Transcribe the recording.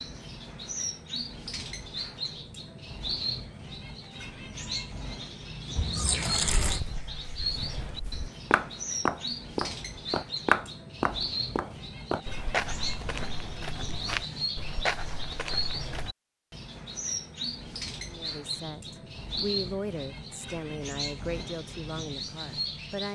Nearly set. We loitered, Stanley and I, a great deal too long in the park, but